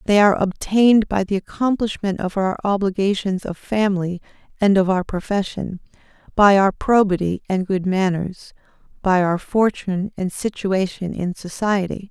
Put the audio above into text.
They are obtained by the accomplishment of our obligations of family and of our profession, by our probity and good manners, by our fortune and situation in society,